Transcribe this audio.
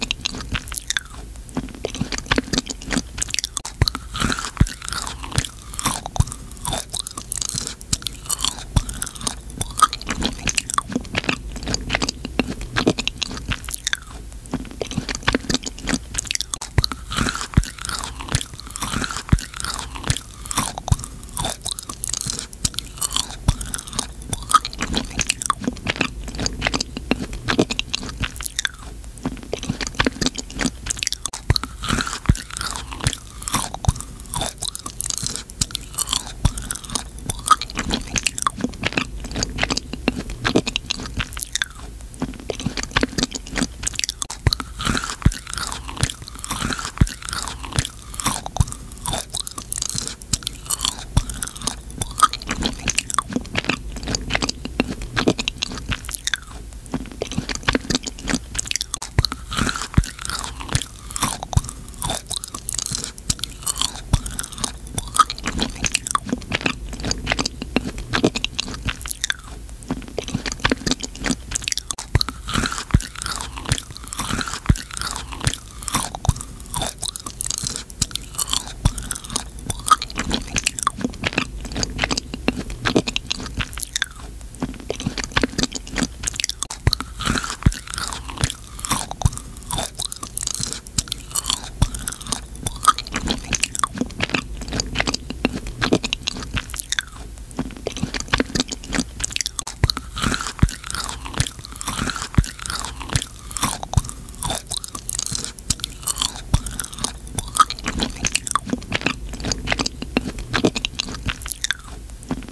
(no speech)